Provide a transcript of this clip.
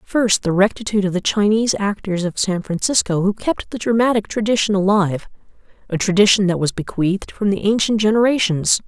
First, the rectitude of the Chinese actors of San Francisco who kept the dramatic tradition alive, a tradition that was bequeathed from the ancient generations.